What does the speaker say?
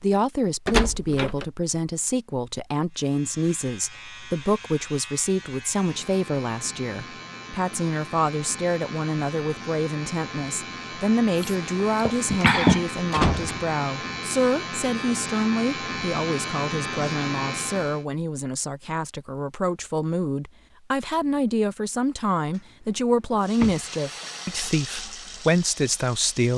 The author is pleased to be able to present a sequel to Aunt Jane's Nieces, the book which was received with so much favor last year. Patsy and her father stared at one another with grave intentness. Then the Major drew out his handkerchief and mopped his brow. "Sir," said he sternly. He always called his brother-in-law "sir" when he was in a sarcastic or reproachful mood. "I've had an idea for some time that you were plotting mischief." "Thief, whence didst thou steal